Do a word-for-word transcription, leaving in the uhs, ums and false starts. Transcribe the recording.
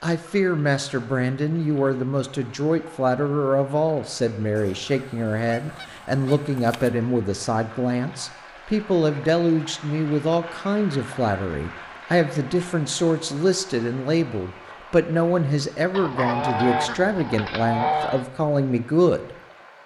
"I fear, Master Brandon, you are the most adroit flatterer of all," said Mary, shaking her head and looking up at him with a side glance. "People have deluged me with all kinds of flattery. I have the different sorts listed and labeled, but no one has ever gone to the extravagant length of calling me good."